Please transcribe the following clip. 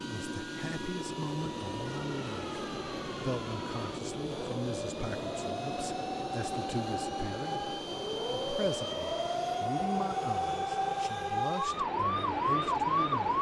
was the happiest moment of my life. Felt unconsciously from Mrs. Packard's lips as the two disappeared. Presently, meeting my eyes, she blushed and made haste to remark,